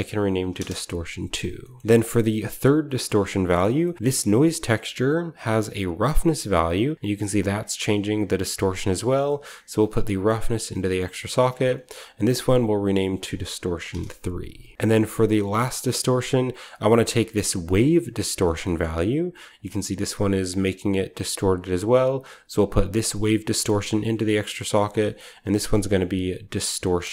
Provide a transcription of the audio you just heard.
I can rename to distortion 2. Then for the third distortion value, this noise texture has a roughness value. You can see that's changing the distortion as well. So we'll put the roughness into the extra socket, and this one we'll rename to distortion 3. And then for the last distortion, I want to take this wave distortion value. You can see this one is making it distorted as well. So we'll put this wave distortion into the extra socket, and this one's going to be distortion